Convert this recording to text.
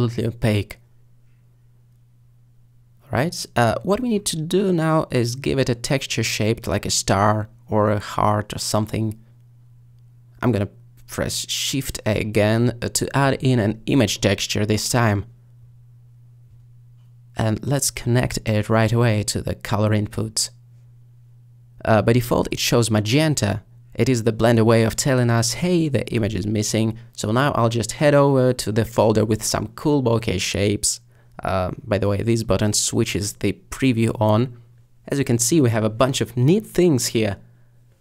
absolutely opaque. Right? What we need to do now is give it a texture shaped like a star or a heart or something. I'm gonna press Shift A again to add in an image texture this time. And let's connect it right away to the color input. By default it shows magenta. It is the Blender way of telling us, hey, the image is missing. So now I'll just head over to the folder with some cool bokeh shapes. By the way, this button switches the preview on. As you can see, we have a bunch of neat things here.